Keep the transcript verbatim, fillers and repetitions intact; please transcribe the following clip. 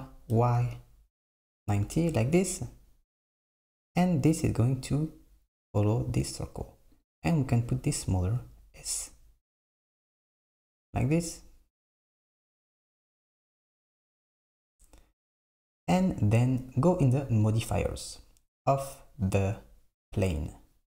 y ninety like this, and this is going to follow this circle, and we can put this smaller s like this, and then go in the modifiers of the plane.